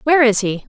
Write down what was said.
Where is he?